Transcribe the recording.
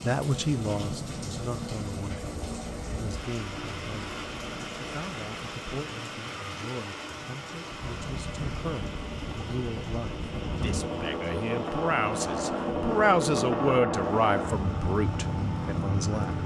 That which he lost was not thrown away. It was gained by him. He found out that the Portland could enjoy comfort which was to her the rule of life. This beggar here browses. Browse is a word derived from brute. And on his lap